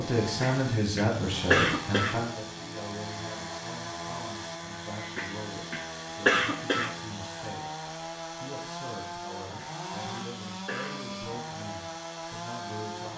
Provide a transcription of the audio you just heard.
To examine his adversary and found that he already had examined Thomas and dashed the blow against him instead. He observed, however, that he was a fairly broad man, but not very tall.